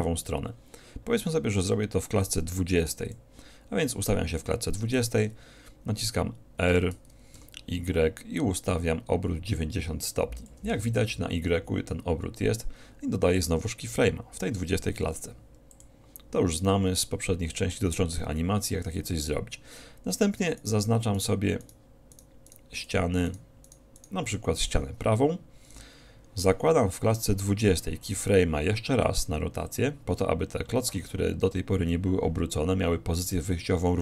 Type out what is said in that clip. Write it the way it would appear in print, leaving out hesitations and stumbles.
prawą stronę. Powiedzmy sobie, że zrobię to w klatce 20. A więc ustawiam się w klatce 20, naciskam R, Y i ustawiam obrót 90 stopni. Jak widać na Y ten obrót jest i dodaję znowuż keyframe'a w tej 20 klatce. To już znamy z poprzednich części dotyczących animacji, jak takie coś zrobić. Następnie zaznaczam sobie ściany, na przykład ścianę prawą. Zakładam w klatce 20 keyframe'a jeszcze raz na rotację, po to, aby te klocki, które do tej pory nie były obrócone, miały pozycję wyjściową